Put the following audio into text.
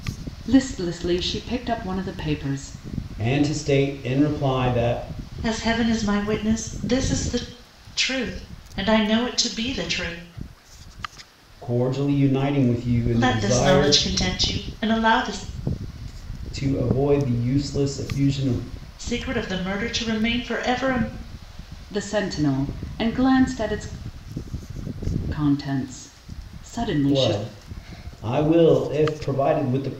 Listlessly, she picked up one of the papers. And to state in reply that, as heaven is my witness, this is the truth, and I know it to be the truth. Cordially uniting with you in the desire. Let this knowledge content you, and allow this to avoid the useless effusion of secret of the murder to remain forever. The Sentinel, and glanced at its contents. Suddenly, blood. I will, if provided with the